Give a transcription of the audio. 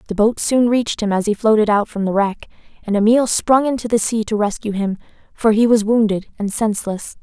The boat soon reached him as he floated out from the wreck, and Emil sprung into the sea to rescue him, for he was wounded and senseless.